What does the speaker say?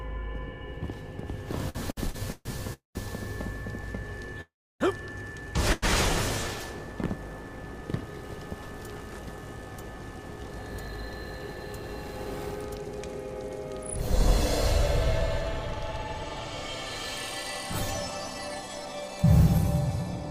(no speech)